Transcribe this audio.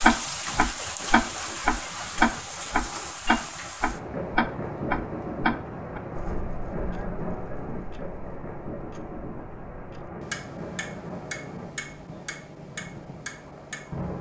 (no speech)